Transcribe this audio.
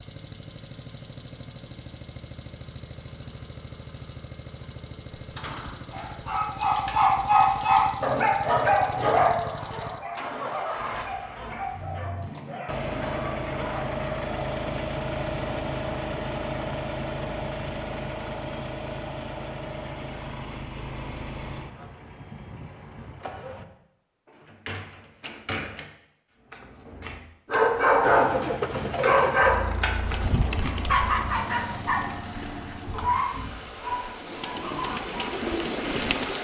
(no speech)